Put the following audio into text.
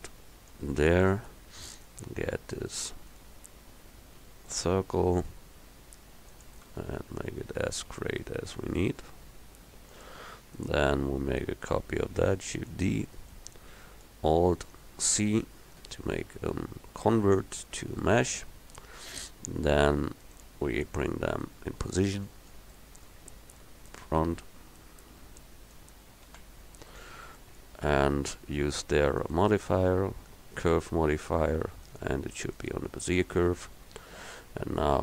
there, get this circle and make it as straight as we need. Then we'll make a copy of that, Shift D, Alt C to make convert to mesh. Then we bring them in position, front, and use their modifier, curve modifier, and it should be on the Bezier curve. And now